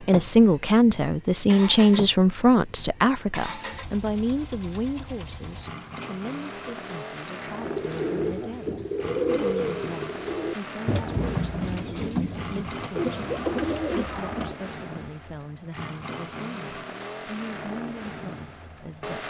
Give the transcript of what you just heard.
In a single canto, the scene changes from France to Africa, and by means of winged horses, tremendous distances are traversed within a day. Louis at length confirmed his wish and by a series of misfortunes, this watch subsequently fell into the hands of his family, and he was mourned in France as dead.